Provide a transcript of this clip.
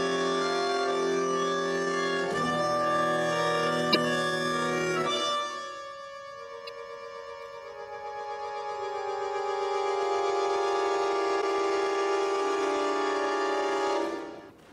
(no speech)